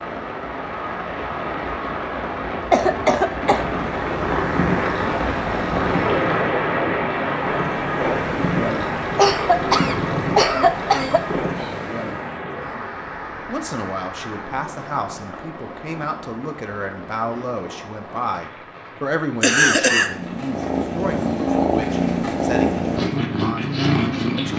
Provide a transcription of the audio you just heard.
Once in a while she would pass a house and people came out to look at her and bow low as she went by, for everyone knew she had been accused of destroying the beautiful witch and setting the king in bondage. When she